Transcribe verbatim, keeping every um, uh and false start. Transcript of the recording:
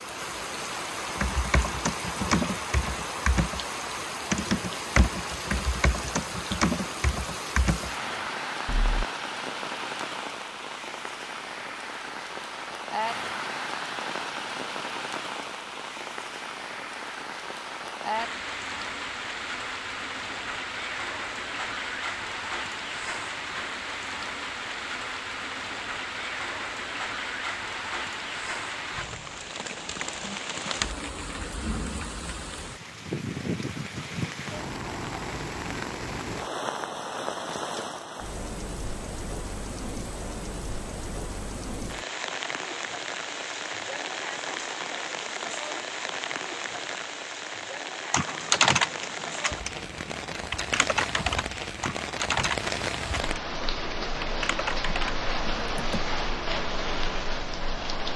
(no speech)